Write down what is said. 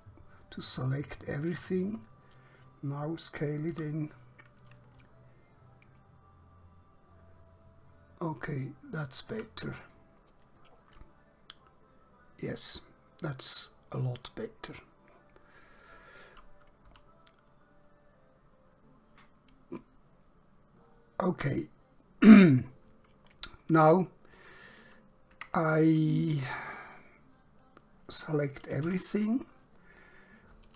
to select everything. Now scale it in. Okay, that's better. Yes, that's a lot better. Okay, now I select everything